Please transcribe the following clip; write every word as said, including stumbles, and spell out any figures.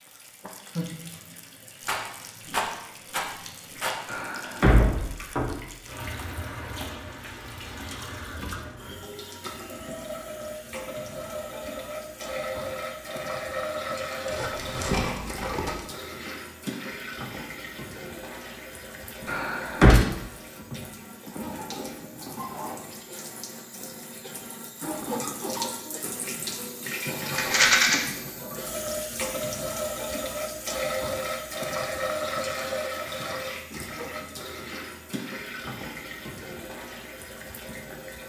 (no speech)